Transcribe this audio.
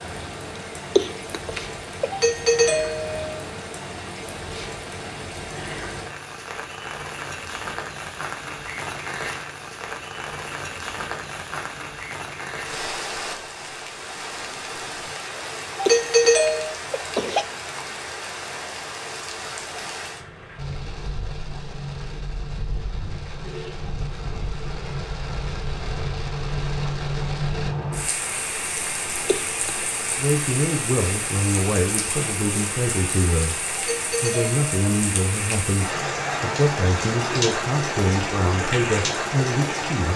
If you need Will running away, we'd probably be fatal to her, although nothing unusual had happened. The job rating was still outgoing around October and reached